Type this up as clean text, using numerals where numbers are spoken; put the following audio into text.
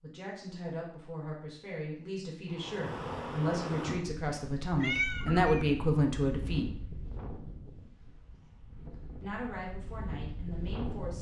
With Jackson tied up before Harper's Ferry, Lee's defeat is sure, unless he retreats across the Potomac, and that would be equivalent to a defeat. Not arrive before night, and the main force